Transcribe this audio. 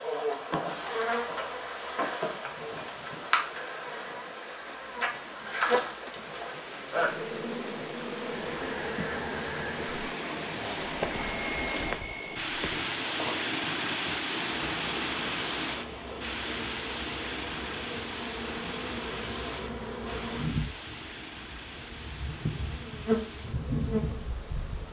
(no speech)